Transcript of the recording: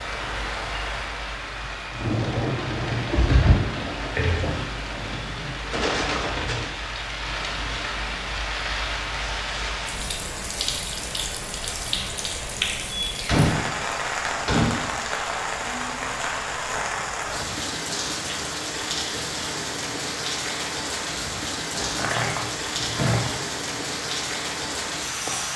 (no speech)